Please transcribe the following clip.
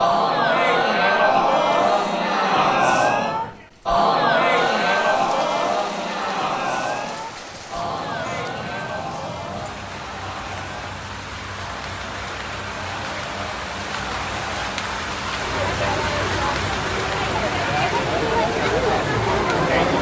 (no speech)